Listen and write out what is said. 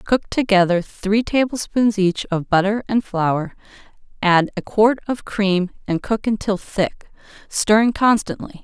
Cook together 3 tablespoons each of butter and flour. Add a quart of cream and cook until thick, stirring constantly.